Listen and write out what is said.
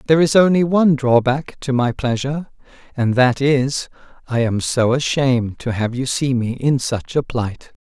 There is only one drawback to my pleasure, and that is, I am so ashamed to have you see me in such a plight.